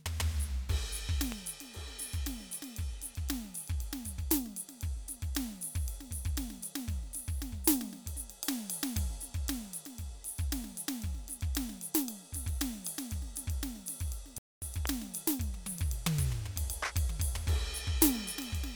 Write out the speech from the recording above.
(no speech)